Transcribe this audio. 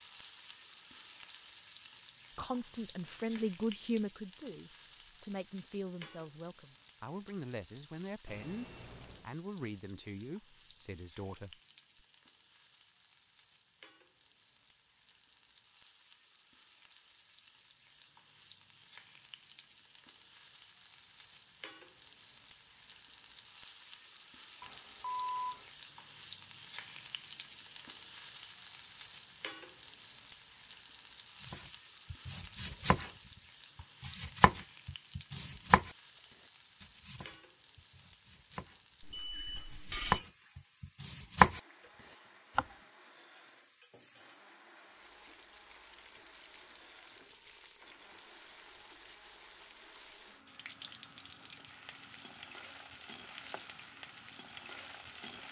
constant and friendly good humour could do to make them feel themselves welcome. I will bring the letters when they're penned, and will read them to you, said his daughter.